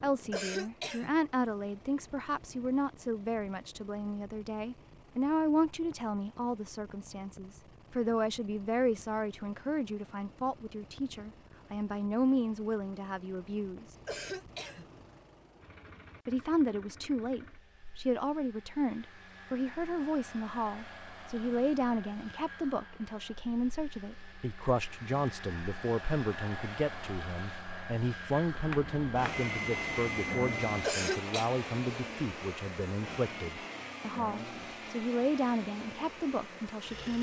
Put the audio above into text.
Elsie, dear, your Aunt Adelaide thinks perhaps you were not so very much to blame the other day, and now I want you to tell me all the circumstances, for though I should be very sorry to encourage you to find fault with your teacher, I am by no means willing to have you abused." But he found that it was too late. She had already returned, for he heard her voice in the hall, so he lay down again and kept the book until she came in search of it. He crushed Johnston before Pemberton could get to him, and he flung Pemberton back into Vicksburg before Johnston could rally from the defeat which had been inflicted. The hall, so he lay down again and kept the book until she came